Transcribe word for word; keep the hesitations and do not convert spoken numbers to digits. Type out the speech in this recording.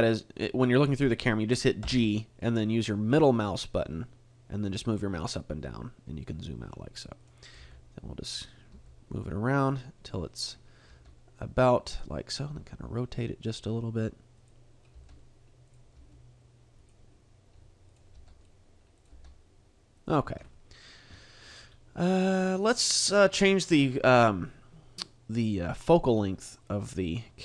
As when you're looking through the camera, you just hit G and then use your middle mouse button and then just move your mouse up and down and you can zoom out like so. Then we'll just move it around until it's about like so, and then kind of rotate it just a little bit. Okay. Uh, let's uh, change the um, the uh, focal length of the